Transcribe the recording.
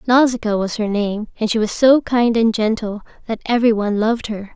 Nausicaa was her name, and she was so kind and gentle that everyone loved her.